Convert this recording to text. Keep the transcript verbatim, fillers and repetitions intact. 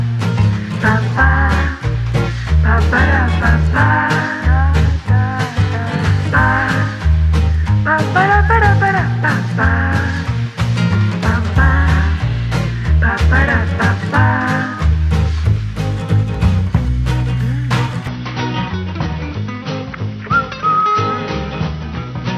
(no speech)